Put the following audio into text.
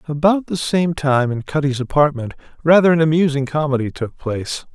About the same time in Cuddy's apartment, rather an amusing comedy took place.